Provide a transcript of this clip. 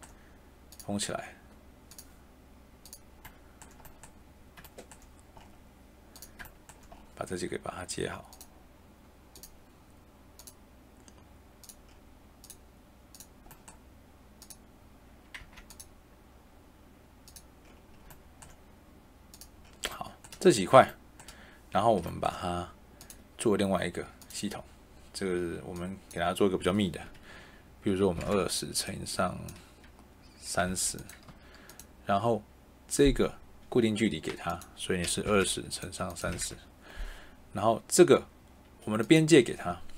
封起来。把这几个把它接好。好，这几块，然后我们把它做另外一个系统。这个我们给它做一个比较密的，比如说我们20乘上30，然后这个固定距离给它，所以是20乘上30，然后这个我们的边界给它，